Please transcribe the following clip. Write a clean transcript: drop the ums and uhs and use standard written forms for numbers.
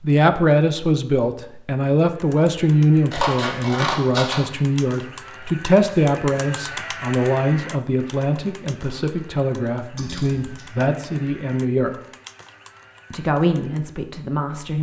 The apparatus was built, and I left the Western Union floor and went to Rochester, New York to test the apparatus on the lines of the Atlantic and Pacific Telegraph between that city and New York. To go in and speak to the master